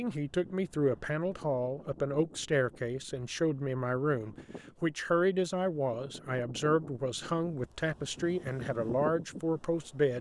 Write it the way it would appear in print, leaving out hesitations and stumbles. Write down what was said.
He took me through a paneled hall, up an oak staircase, and showed me my room, which, hurried as I was, I observed was hung with tapestry and had a large 4-post bed